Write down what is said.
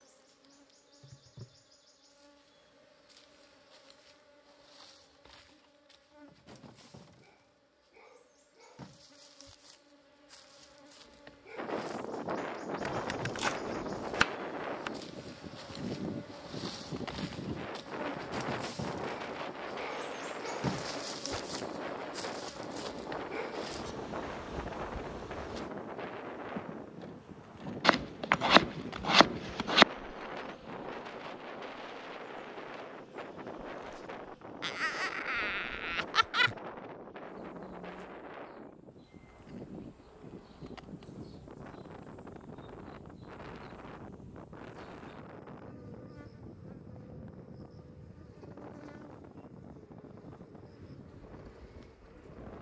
(no speech)